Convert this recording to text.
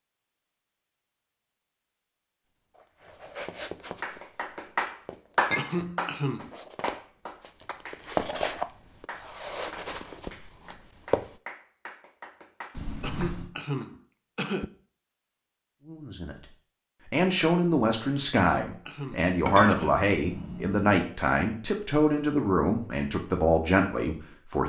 In it, and shone in the western sky. And Johannes Lahaye, in the night time, tiptoed into the room and took the ball gently, for